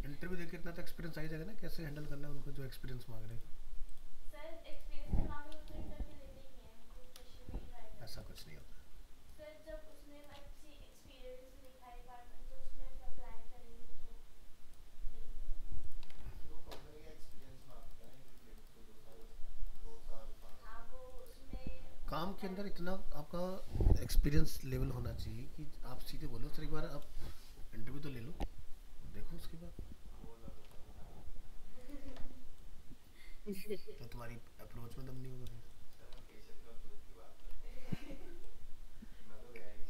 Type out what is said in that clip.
Interview देके इतना तो एक्सपीरियंस आ ही जाएगा ना, कैसे हैंडल करना है उनको जो एक्सपीरियंस मांग रहे हैं। सर एक्सपीरियंस मांगे तो इंटरव्यू लेते ही हैं, क्वेश्चन में ट्राई करते। ऐसा कुछ नहीं होता सर, जब उसने अच्छी एक्सपीरियंस लिखा है डिपार्टमेंट तो उसमें अप्लाई करेंगे तो कंपनी का एक्सपीरियंस मांगता है कि 2 साल हां, वो उसमें काम के अंदर इतना आपका एक्सपीरियंस लेवल होना चाहिए कि आप सीधे बोलो सर एक बार आप इंटरव्यू तो ले लो, देखो उसके बाद तो तुम्हारी अप्रोच में दम नहीं होगा।